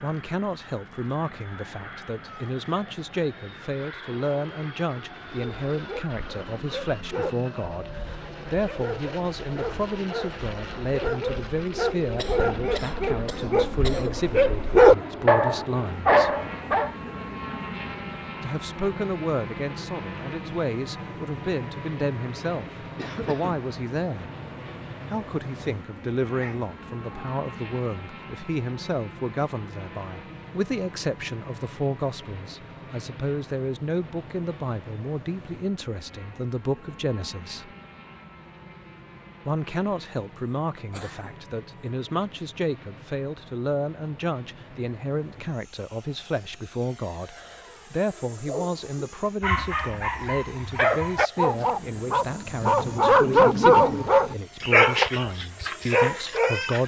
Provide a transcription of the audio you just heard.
one cannot help remarking the fact that, inasmuch as Jacob failed to learn and judge the inherent character of his flesh before God, therefore he was in the providence of God led into the very sphere in which that character was fully exhibited in its broadest lines. To have spoken a word against Sodom and its ways would have been to condemn himself, for why was he there? How could he think of delivering Lot from the power of the world if he himself were governed thereby? With the exception of the 4 Gospels, I suppose there is no book in the Bible more deeply interesting than the book of Genesis. One cannot help remarking the fact that, inasmuch as Jacob failed to learn and judge the inherent character of his flesh before God, therefore he was in the providence of God led into the very sphere in which that character was fully exhibited in its broadest lines. Students of God